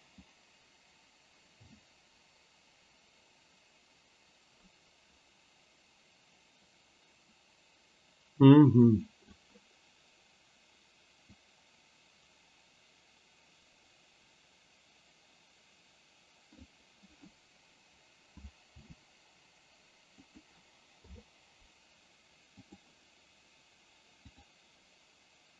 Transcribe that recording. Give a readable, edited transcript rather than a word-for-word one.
Mhm.